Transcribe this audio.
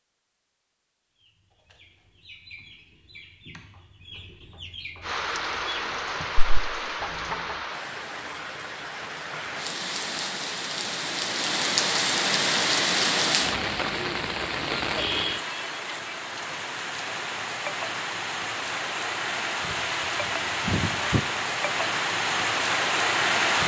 (no speech)